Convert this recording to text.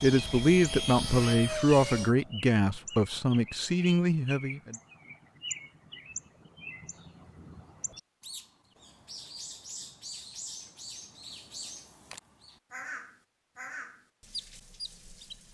It is believed that Mount Pelée threw off a great gasp of some exceedingly heavy...